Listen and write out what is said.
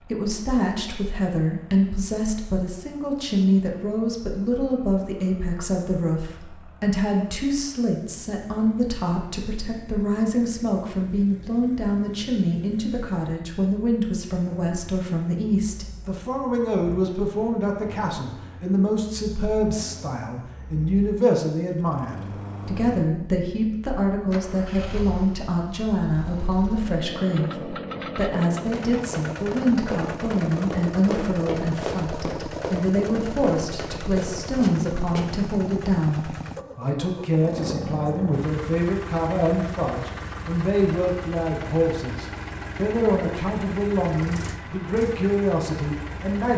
It was thatched with heather, and possessed but a single chimney that rose but little above the apex of the roof, and had 2 slits set on the top to protect the rising smoke from being blown down the chimney into the cottage when the wind was from the west or from the east. The following ode was performed at the castle in the most superb style, and universally admired. Together they heaped the articles that had belonged to Aunt Joanna upon the fresh grave, but as they did so the wind caught the linen and unfurled and flapped it, and they were forced to place stones upon it to hold it down. I took care to supply them with their favourite cover and fudge, and they worked like horses. Whether on account of the longing, the great curiosity, and neither